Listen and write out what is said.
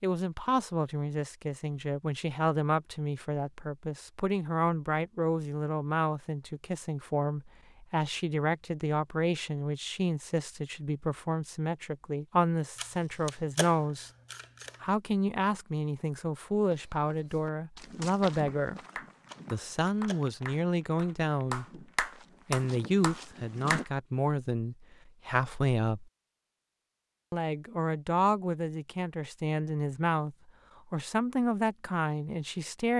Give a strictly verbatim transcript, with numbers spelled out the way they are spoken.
It was impossible to resist kissing Jip when she held him up to me for that purpose, putting her own bright rosy little mouth into kissing form as she directed the operation, which she insisted should be performed symmetrically on the center of his nose. "How can you ask me anything so foolish?" pouted Dora. "Love a beggar." The sun was nearly going down, and the youth had not got more than halfway up. Leg, or a dog with a decanter stand in his mouth, or something of that kind, and she stared